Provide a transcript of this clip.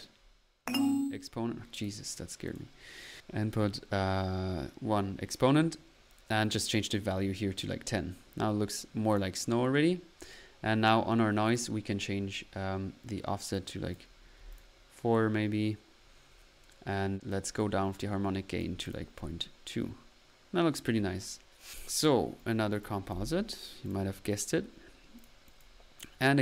exponent. Oh, Jesus, that scared me. And put 1 exponent and just change the value here to like 10. Now it looks more like snow already. And now on our noise, we can change the offset to like 4 maybe. And let's go down with the harmonic gain to like 0.2. That looks pretty nice. So another composite, you might have guessed it. And